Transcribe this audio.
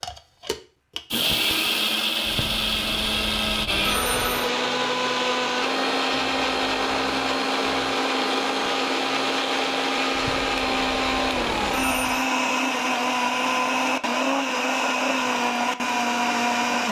(no speech)